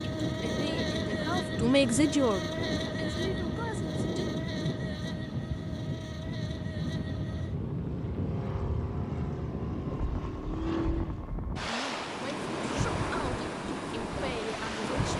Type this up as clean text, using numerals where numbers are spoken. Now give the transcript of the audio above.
Du meg zidjor.